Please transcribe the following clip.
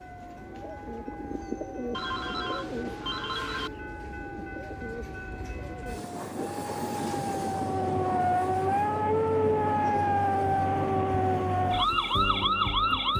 (no speech)